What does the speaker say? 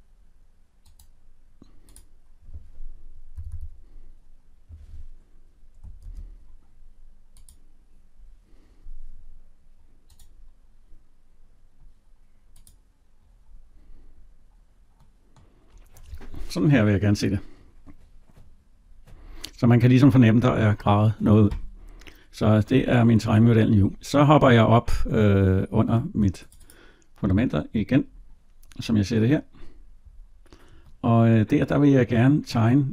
Sådan her vil jeg gerne se det. Så man kan ligesom fornemme, der er gravet noget ud. Så det er min terrænmodel nu. Så hopper jeg op under mit fundamenter igen, som jeg ser det her. Og der vil jeg gerne tegne